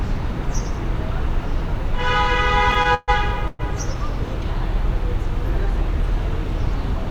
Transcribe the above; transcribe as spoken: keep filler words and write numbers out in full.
(no speech)